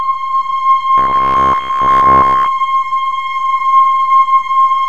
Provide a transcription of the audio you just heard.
(no speech)